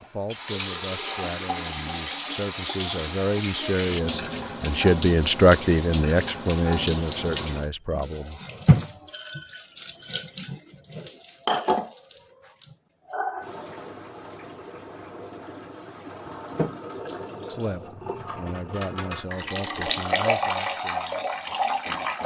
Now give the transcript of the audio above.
Faults in the dust stratum and these surfaces are very mysterious and should be instructive in the explanation of certain ice problems. Slip when I brought myself up with my ice axe.